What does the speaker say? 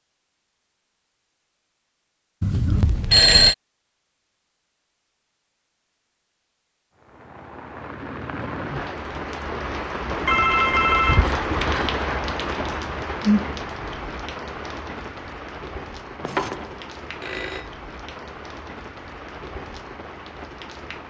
(no speech)